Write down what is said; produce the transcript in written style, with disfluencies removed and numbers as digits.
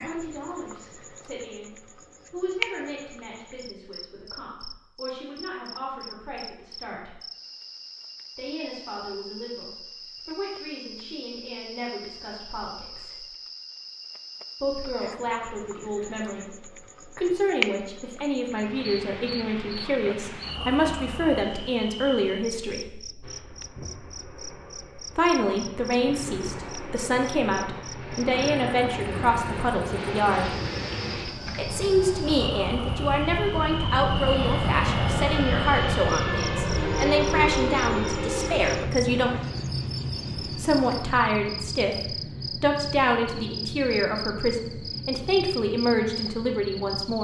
$20, said Anne, who was never meant to match business wits with a comp, or she would not have offered her price at the start. Diana's father was a liberal, for which reason she and Anne never discussed politics. Both girls laughed over the old memory, concerning which, if any of my readers are ignorant and curious, I must refer them to Anne's earlier history. Finally, the rain ceased, the sun came out, and Diana ventured across the puddles of the yard. It seems to me, Anne, that you are never going to outgrow your fashion of setting your heart so on things, and then crashing down into despair because you don't... Somewhat tired and stiff, ducked down into the interior of her prison, and thankfully emerged into liberty once more.